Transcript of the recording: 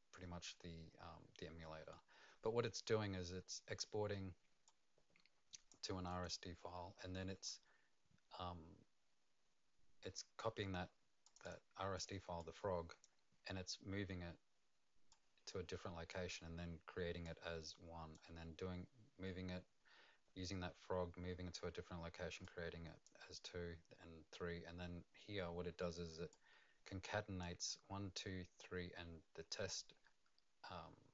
pretty much the emulator. But what it's doing is it's exporting to an RSD file, and then it's copying that RSD file, the frog, and it's moving it to a different location and then creating it as one, and then moving it, using that frog, moving it to a different location, creating it as 2 and 3, and then here what it does is it concatenates 1, 2, 3 and the test